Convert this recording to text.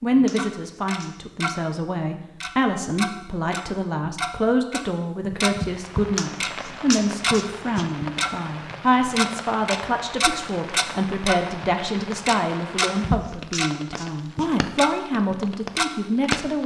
When the visitors finally took themselves away, Alison, polite to the last, closed the door with a courteous good night, and then stood frowning at the fire. Hyacinth's father clutched a pitchfork and prepared to dash into the sty in the forlorn hope of being in town. Why, Florrie Hamilton, to think you've never said a